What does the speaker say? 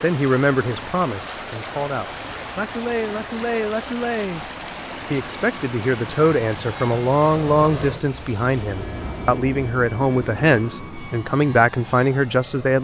Then he remembered his promise and called out, "Laculay, laculay, laculay." He expected to hear the toad answer from a long, long distance behind him, about leaving her at home with the hens, and coming back and finding her just as they had